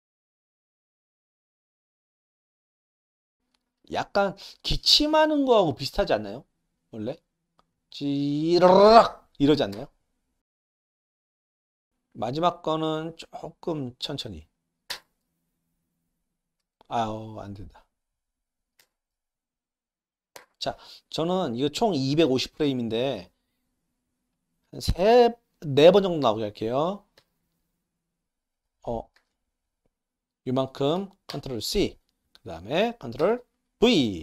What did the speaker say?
약간 기침하는 거하고 비슷하지 않나요? 원래? 찌르르륵 이러지 않나요? 마지막 거는 조금 천천히. 아우, 안 된다. 자, 저는 이거 총 250프레임인데 한 4번 정도 나오게 할게요. 요만큼 컨트롤 C, 그 다음에 컨트롤 V.